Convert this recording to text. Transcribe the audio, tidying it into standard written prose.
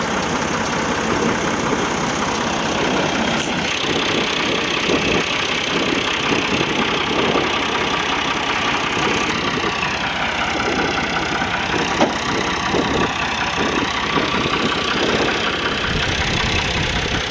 (no speech)